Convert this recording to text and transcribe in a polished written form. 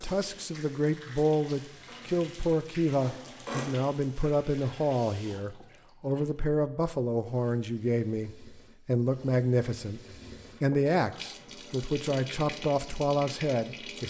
Tusks of the great bull that killed poor Kiva have now been put up in the hall here, over the pair of buffalo horns you gave me, and look magnificent; and the axe with which I chopped off Twala's head is